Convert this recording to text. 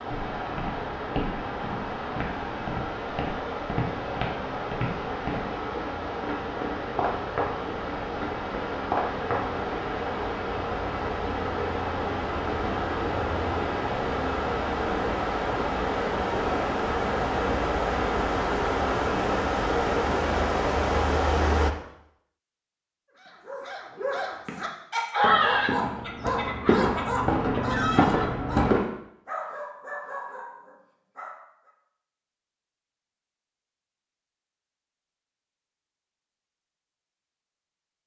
(no speech)